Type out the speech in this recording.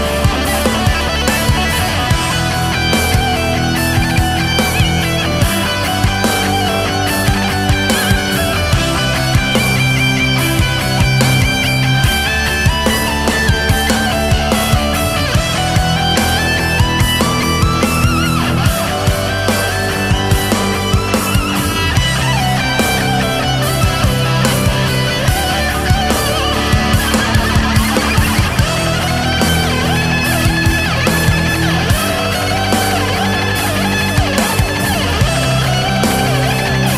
(no speech)